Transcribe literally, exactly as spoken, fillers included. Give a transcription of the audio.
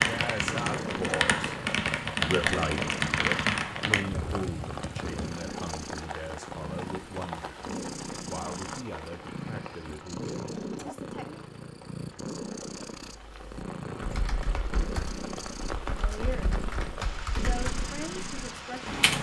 Ja, esatto. Reply. Main pool chain that comes in there is followed with one while with the other to crack the little wheel. What's the technique? Weird. So, friends whose expression